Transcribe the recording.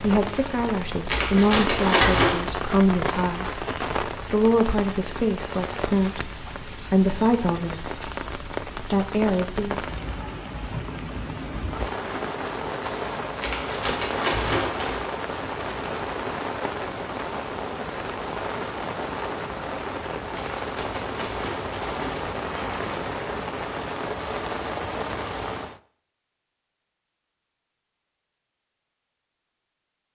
He had thick eyelashes, enormous black whiskers, prominent eyes, the lower part of his face like a snout, and besides all this, that air of being.